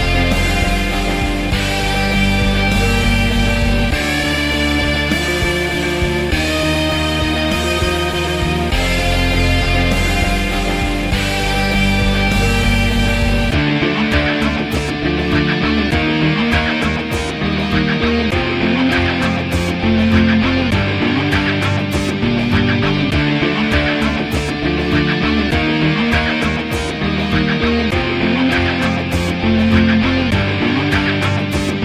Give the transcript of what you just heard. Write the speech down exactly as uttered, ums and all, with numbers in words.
(no speech)